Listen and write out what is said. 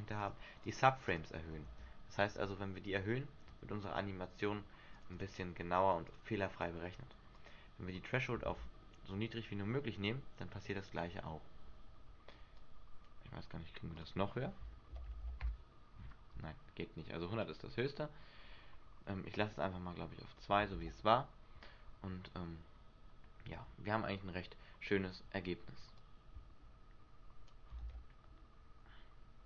haben, die Subframes erhöhen. Das heißt also, wenn wir die erhöhen, wird unsere Animation ein bisschen genauer und fehlerfrei berechnet. Wenn wir die Threshold auf so niedrig wie nur möglich nehmen, dann passiert das gleiche auch. Ich weiß gar nicht, kriegen wir das noch höher? Nein, geht nicht. Also 100 ist das höchste. Ich lasse es einfach mal, glaube ich, auf 2, so wie es war. Und ja, wir haben eigentlich ein recht schönes Ergebnis.